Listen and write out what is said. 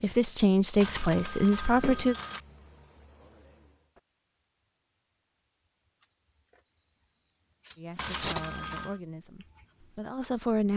If this change takes place, it is proper to... reactive power of the organism, but also for a